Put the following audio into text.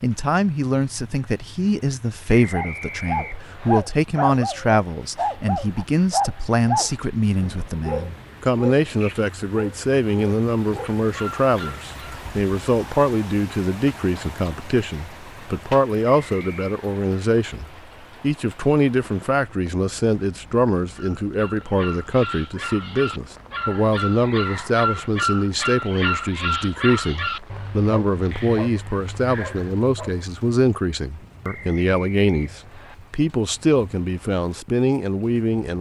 In time, he learns to think that he is the favorite of the tramp, who will take him on his travels, and he begins to plan secret meetings with the man. Combination effects a great saving in the number of commercial travelers. They result partly due to the decrease of competition, but partly also to better organization. Each of 20 different factories must send its drummers into every part of the country to seek business. But while the number of establishments in these staple industries was decreasing, the number of employees per establishment in most cases was increasing. In the Alleghenies, people still can be found spinning and weaving and